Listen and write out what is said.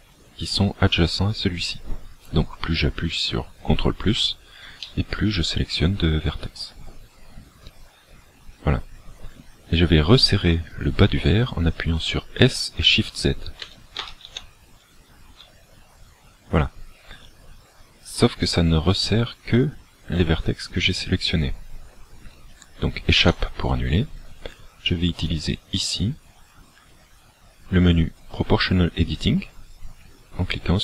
qui sont adjacents à celui-ci. Donc plus j'appuie sur CTRL+, et plus je sélectionne de vertex. Voilà. Et je vais resserrer le bas du verre en appuyant sur S et Shift Z. Voilà. Sauf que ça ne resserre que les vertex que j'ai sélectionnés. Donc échappe pour annuler. Je vais utiliser ici le menu Proportional Editing en cliquant